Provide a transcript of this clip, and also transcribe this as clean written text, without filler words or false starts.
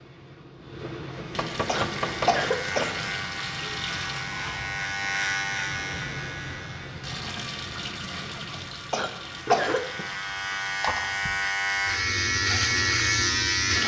(no speech)